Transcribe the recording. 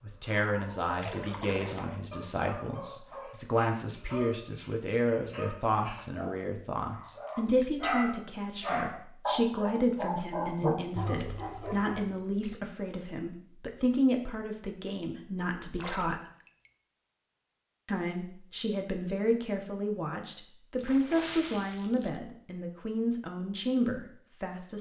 With terror in his eyes did he gaze on his disciples; his glances pierced as with arrows their thoughts and arrear thoughts. And if he tried to catch her, she glided from him in an instant, not in the least afraid of him, but thinking it part of the game not to be caught. Time she had been very carefully watched, the princess was lying on the bed in the queen's own chamber, fast asleep.